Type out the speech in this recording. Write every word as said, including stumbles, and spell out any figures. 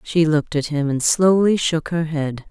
She looked at him and slowly shook her head.